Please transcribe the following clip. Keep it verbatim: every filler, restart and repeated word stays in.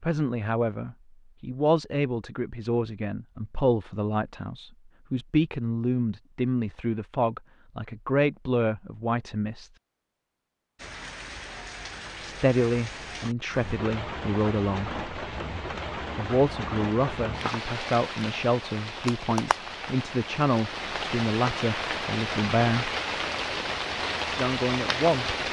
Presently, however, he was able to grip his oars again and pull for the lighthouse, whose beacon loomed dimly through the fog like a great blur of whiter mist. Steadily and intrepidly he rowed along. The water grew rougher as he passed out from the shelter of Blue Point into the channel between the latter and Little Bear. Down going at once